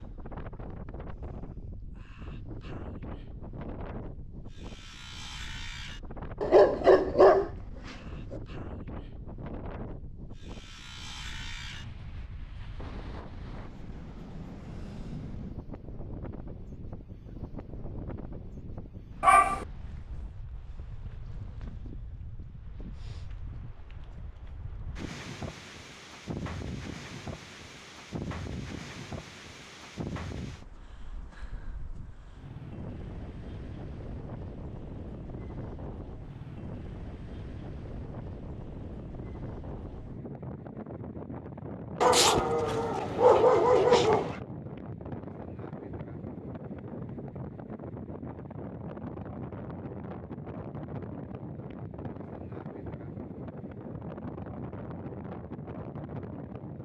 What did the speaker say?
(no speech)